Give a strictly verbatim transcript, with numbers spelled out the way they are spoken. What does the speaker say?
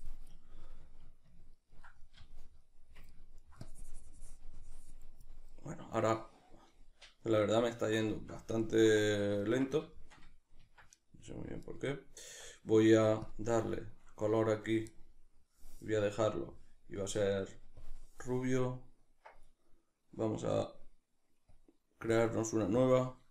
Bueno, ahora la verdad me está yendo bastante lento. No sé muy bien por qué. Voy a darle color aquí. Voy a dejarlo. Y va a ser rubio. Vamos a crearnos una nueva